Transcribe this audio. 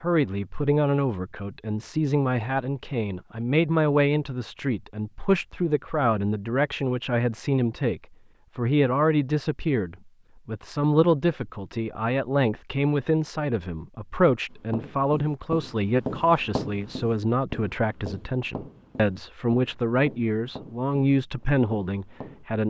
Hurriedly putting on an overcoat and seizing my hat and cane, I made my way into the street and pushed through the crowd in the direction which I had seen him take, for he had already disappeared. With some little difficulty I at length came within sight of him, approached, and followed him closely yet cautiously so as not to attract his attention. Heads from which the right ears, long used to pen holding, had a